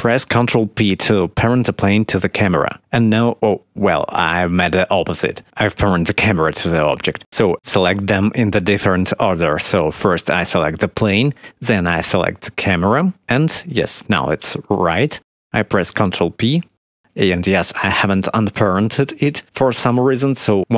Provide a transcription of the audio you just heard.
Press Ctrl-P to parent the plane to the camera. And now, oh, well, I made the opposite. I've parented the camera to the object. So select them in the different order. So first I select the plane, then I select the camera, and yes, now it's right. I press Ctrl-P, and yes, I haven't unparented it for some reason, so